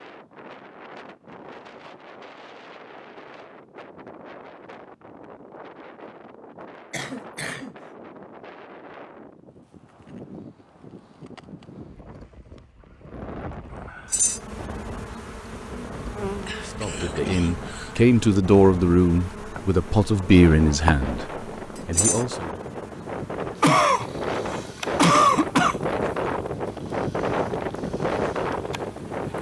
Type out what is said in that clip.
In came to the door of the room with a pot of beer in his hand, and he also...